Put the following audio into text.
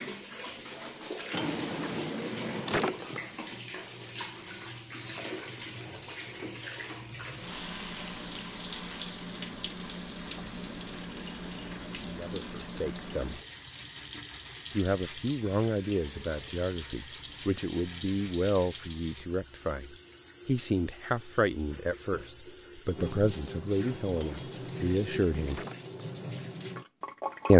Takes them. You have a few wrong ideas about geography, which it would be well for you to rectify. He seemed half frightened at first, but the presence of Lady Helena reassured him.